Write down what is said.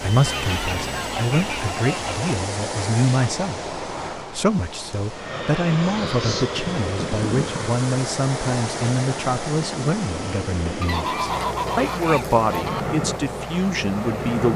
I must confess, I learnt a great deal that was new myself, so much so that I marveled at the channels by which one may sometimes in the metropolis learn government news. If light were a body, its diffusion would be the